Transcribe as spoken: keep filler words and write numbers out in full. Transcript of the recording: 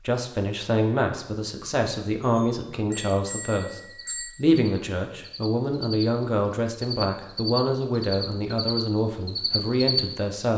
just finished saying mass for the success of the armies of King Charles the First. Leaving the church, a woman and a young girl dressed in black, the one as a widow and the other as an orphan, have re-entered their cell.